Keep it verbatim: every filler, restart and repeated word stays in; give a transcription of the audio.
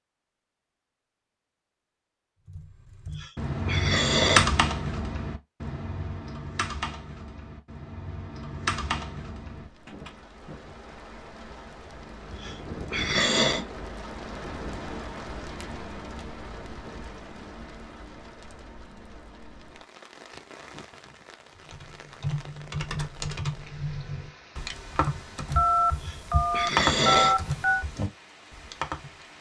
(no speech)